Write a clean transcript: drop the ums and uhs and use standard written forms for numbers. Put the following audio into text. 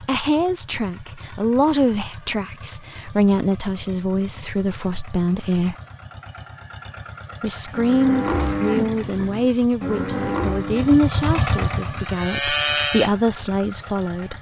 A hare's track, a lot of tracks, rang out Natasha's voice through the frost-bound air. With screams, squeals and waving of whips that caused even the shaft horses to gallop, the other sleighs followed.